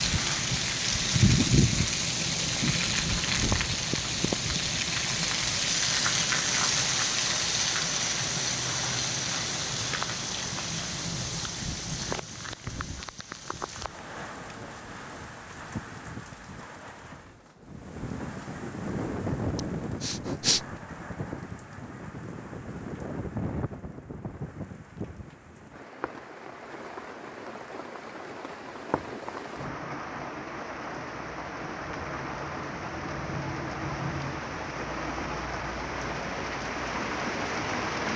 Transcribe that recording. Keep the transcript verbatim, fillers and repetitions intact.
(no speech)